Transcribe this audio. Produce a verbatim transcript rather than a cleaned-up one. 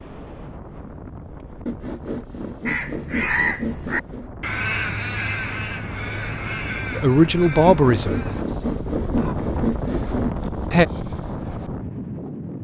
Original barbarism. Hey.